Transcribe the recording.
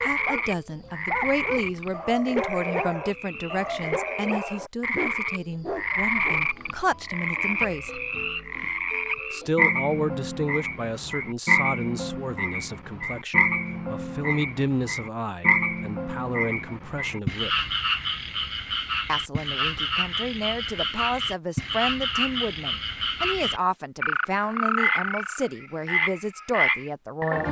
Half a dozen of the great leaves were bending toward him from different directions, and as he stood hesitating, one of them clutched him in its embrace. Still all were distinguished by a certain sodden swarthiness of complexion, a filmy dimness of eye, and pallor and compression of lip. Castle in the Winkie Country, near to the palace of his friend the Tin Woodman, and he is often to be found in the Emerald City, where he visits Dorothy at the royal